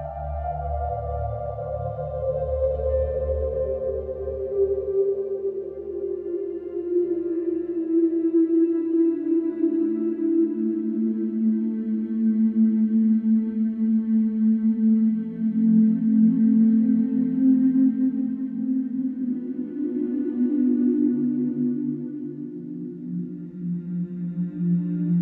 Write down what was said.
(no speech)